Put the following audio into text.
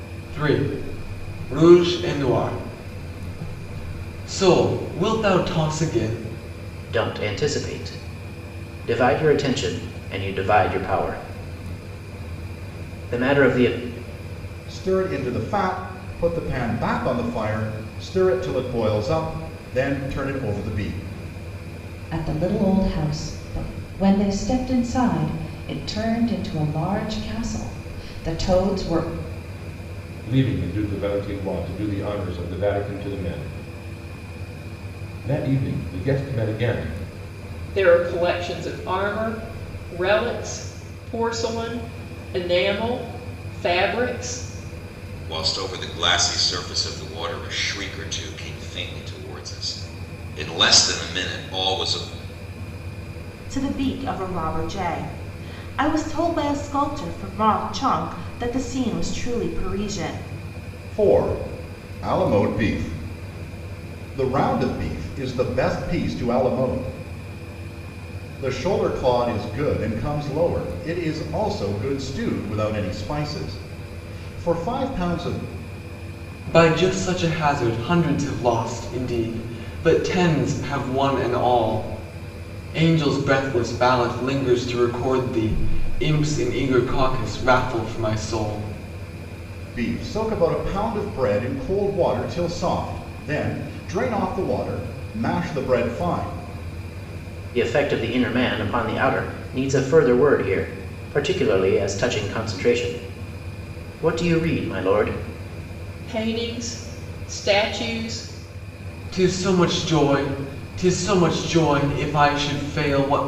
3. Rouge et Noir. Soul, wilt thou toss again? Don't anticipate. Divide your attention, and you divide your power. The matter of the... Stir it into the fat, put the pan back on the fire, stir it till it boils up, then turn it over the beef. At the little old house, but when they stepped inside, it turned into a large castle. The Toads were... leaving the Duke of Valentinois to do the honors of the Vatican to the men. That evening, the guests met again. There are collections of armor, relics, porcelain, enamel, fabrics. Whilst over the glassy surface of the water, a shriek or two came faintly towards us. In less than a minute, all was to the beat of a robber jay. I was told by a sculptor from Marc-Chunk that the scene was truly Parisian. 4. A la mode beef. The round of beef is the best piece to a la mode. The shoulder clod is good and comes lower. It is also good stewed without any spices. For 5 pounds of... By just such a hazard, hundreds have lost, indeed, but tens have won and all. Angels' breathless ballot lingers to record thee. Imps in eager caucus raffle for my soul. Beef. Soak about a pound of bread in cold water till soft. Then drain off the water, mash the bread fine. The effect of the inner man upon the outer needs a further word here, particularly as touching concentration. What do you read, my lord? Paintings, statues. 'Tis so much joy, if I should fail what